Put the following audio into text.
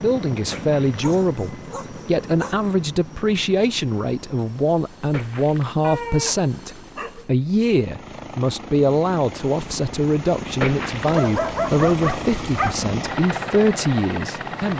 building is fairly durable, yet an average depreciation rate of 1.5% a year must be allowed to offset a reduction in its value of over 50% in 30 years.